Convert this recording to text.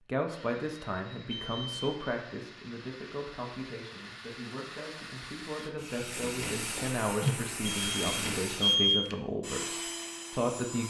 Gauss by this time had become so practiced in the difficult computations that he worked out the complete orbit of Bessel within 10 hours preceding the observational data from Olbers, thought that the